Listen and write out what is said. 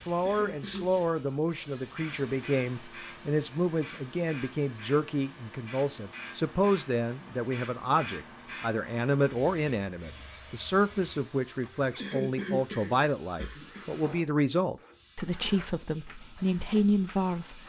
Slower and slower the motion of the creature became, and its movements again became jerky and convulsive. Suppose then that we have an object, either animate or inanimate, the surface of which reflects only ultraviolet light. What will be the result? To the chief of them, named Hanin Varv,